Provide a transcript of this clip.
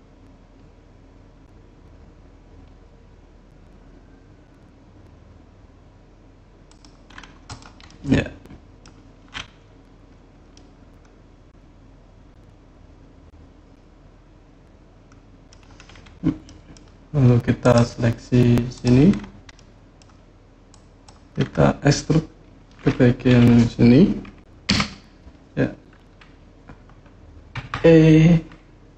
Yeah. Lalu kita seleksi sini, kita extrude ke bagian sini, ya.